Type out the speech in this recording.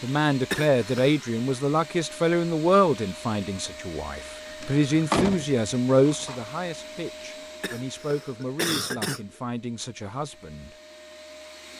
The man declared that Adrian was the luckiest fellow in the world in finding such a wife, but his enthusiasm rose to the highest pitch when he spoke of Marie's luck in finding such a husband.